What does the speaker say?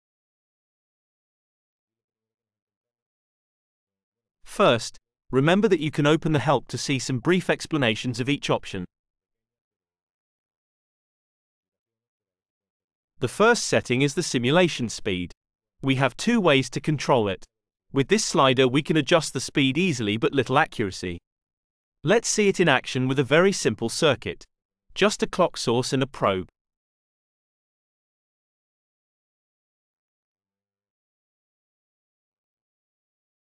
First, remember that you can open the help to see some brief explanations of each option. The first setting is the simulation speed. We have two ways to control it. With this slider we can adjust the speed easily but little accuracy. Let's see it in action with a very simple circuit. Just a clock source and a probe.